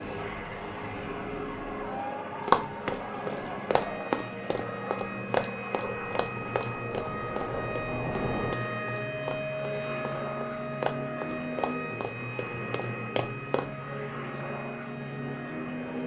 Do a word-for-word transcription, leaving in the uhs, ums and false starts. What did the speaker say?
(no speech)